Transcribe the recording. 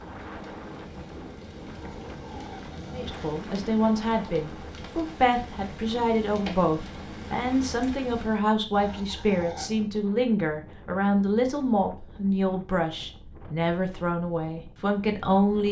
Faithful as they once had been, for Beth had presided over both, and something of her housewifely spirit seemed to linger around the little mop and the old brush, never thrown away, if one can only